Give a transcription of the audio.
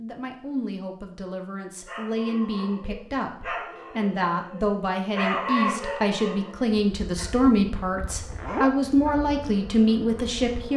that my only hope of deliverance lay in being picked up, and that, though by heading east I should be clinging to the stormy parts, I was more likely to meet with a ship here